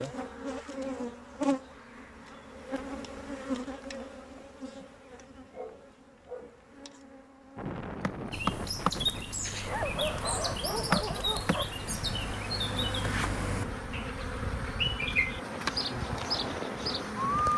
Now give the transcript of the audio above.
(no speech)